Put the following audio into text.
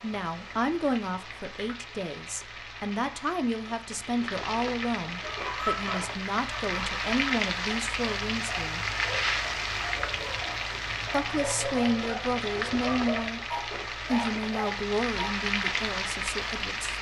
Now, I'm going off for 8 days, and that time you'll have to spend here all alone, but you must not go into any one of these 4 rooms here. Luckless Swain, your brother, is no more, and you may now glory in being the heiress of Sir Edward's